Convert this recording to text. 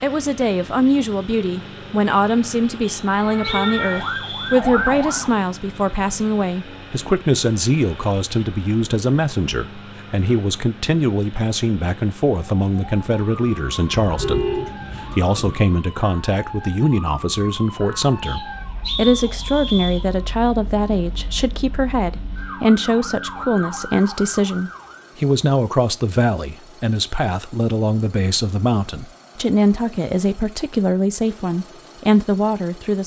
It was a day of unusual beauty, when autumn seemed to be smiling upon the earth with her brightest smiles before passing away. His quickness and zeal caused him to be used as a messenger, and he was continually passing back and forth among the Confederate leaders in Charleston. He also came into contact with the Union officers in Fort Sumter. It is extraordinary that a child of that age should keep her head and show such coolness and decision. He was now across the valley, and his path led along the base of the mountain. Nantucket is a particularly safe one, and the water through the